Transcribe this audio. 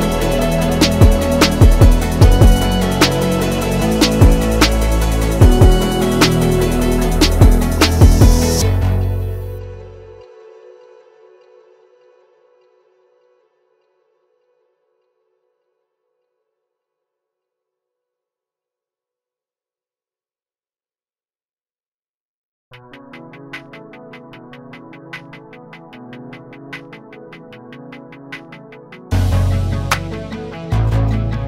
(no speech)